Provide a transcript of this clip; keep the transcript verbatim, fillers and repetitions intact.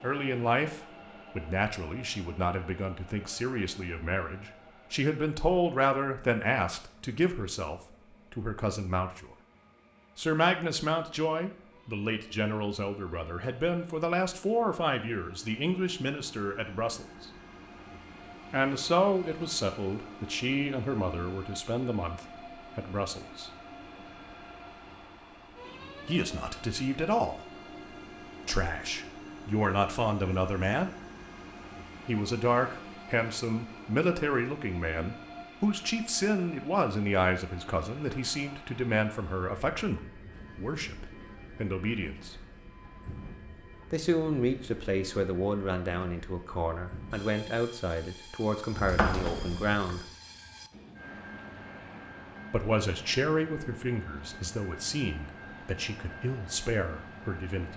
Early in life, when naturally she would not have begun to think seriously of marriage, she had been told rather than asked to give herself to her cousin Mountjoy. Sir Magnus Mountjoy, the late general's elder brother, had been for the last four or five years the English minister at Brussels. And so it was settled that she and her mother were to spend the month at Brussels. He is not deceived at all. Trash. You are not fond of another man? He was a dark, handsome, military-looking man, whose chief sin it was in the eyes of his cousin that he seemed to demand from her affection, worship, and obedience. They soon reached a place where the wood ran down into a corner and went outside it towards comparatively open ground, but was as chary with her fingers as though it seemed that she could ill spare her divinity.